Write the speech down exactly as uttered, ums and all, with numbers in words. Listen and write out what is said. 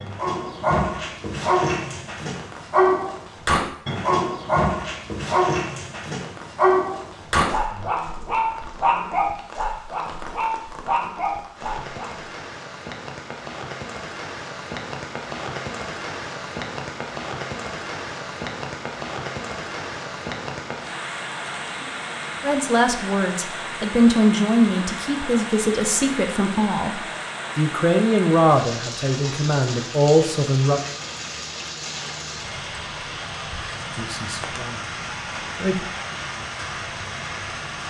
Fred's last words had been to enjoin me to keep his visit a secret from all. The Ukrainian Rada had taken command of all southern Russia.